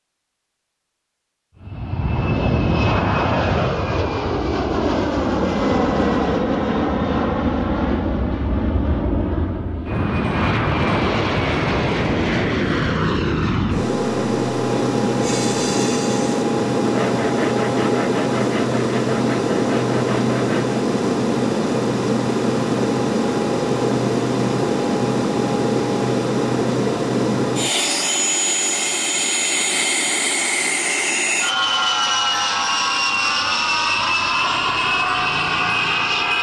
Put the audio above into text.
(no speech)